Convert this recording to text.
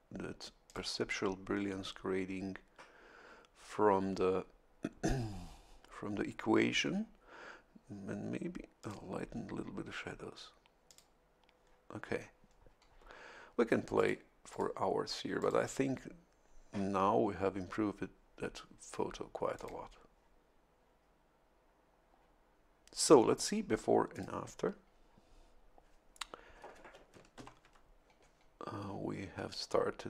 that perceptual brilliance grading from the from the equation, and maybe I'll lighten a little bit of shadows. Okay, we can play for hours here, but I think now we have improved that photo quite a lot. So let's see before and after. We have started